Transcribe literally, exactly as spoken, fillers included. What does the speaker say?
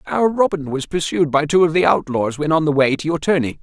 Our Robin was pursued by two of the outlaws when on the way to your tourney.